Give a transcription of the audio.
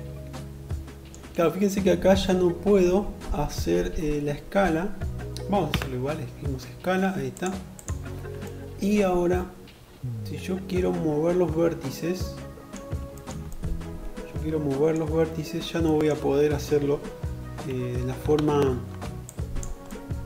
Claro, fíjense que acá ya no puedo hacer la escala. Vamos a hacerlo igual, escribimos escala, ahí está. Y ahora, si yo quiero mover los vértices, ya no voy a poder hacerlo de la forma